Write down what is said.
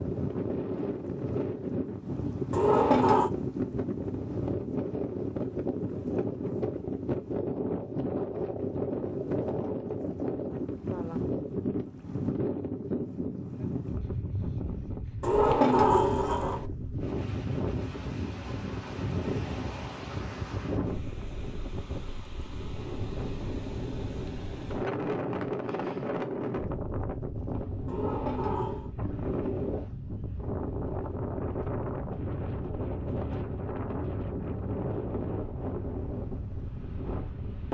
(no speech)